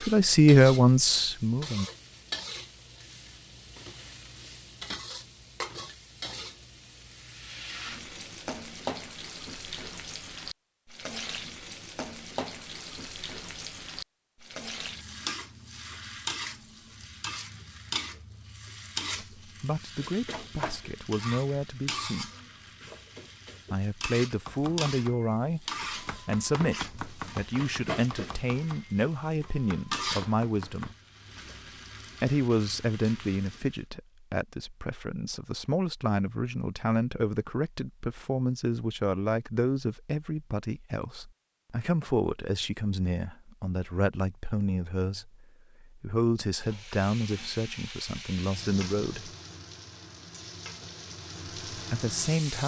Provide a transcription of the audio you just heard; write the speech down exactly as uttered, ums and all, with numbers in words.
But I see her once moving. But the great basket was nowhere to be seen. I have played the fool under your eye, and submit that you should entertain no high opinion of my wisdom." Etty was evidently in a fidget at this preference of the smallest line of original talent over the corrected performances which are like those of everybody else. I come forward as she comes near, on that rat-like pony of hers, who holds his head down as if searching for something lost in the road. At the same time